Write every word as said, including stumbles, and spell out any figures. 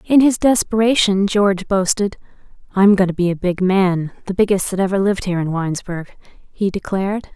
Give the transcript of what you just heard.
In his desperation, George boasted, "I'm going to be a big man, the biggest that ever lived here in Winesburg," he declared.